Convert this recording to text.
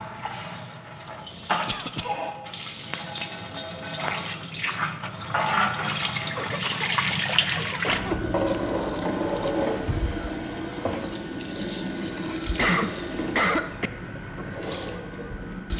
(no speech)